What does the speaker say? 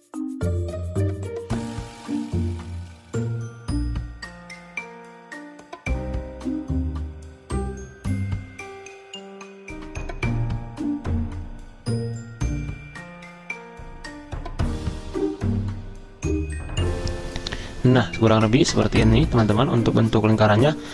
Nah, kurang lebih seperti ini teman-teman untuk bentuk lingkarannya.